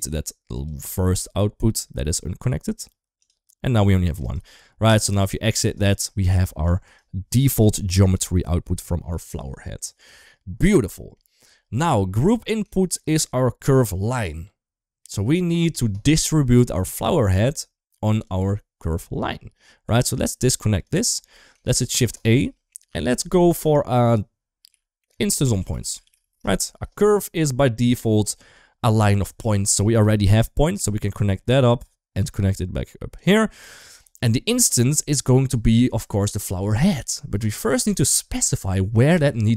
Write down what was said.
that first output that is unconnected. And now we only have one, right? So now if you exit that, we have our default geometry output from our flower head. Beautiful. Now group input is our curve line. So we need to distribute our flower head on our curve line, right? So let's disconnect this. Let's hit Shift A and let's go for instance on points, right? A curve is by default a line of points. So we already have points, so we can connect that up and connect it back up here. And the instance is going to be, of course, the flower head. But we first need to specify where that needs